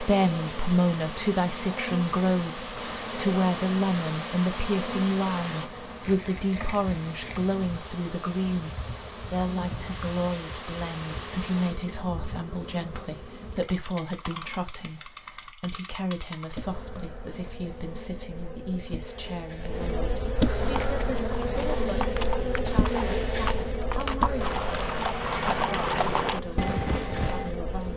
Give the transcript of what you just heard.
Bear me, Pomona, to thy citron groves, to where the lemon and the piercing lime, with the deep orange glowing through the green, their lighter glories blend. And he made his horse amble gently, that before had been trotting, and he carried him as softly as if he had been sitting in the easiest chair in the world. She said that if you could have looked the child would have cried. I'll marry you. At last they stood alone, rather a while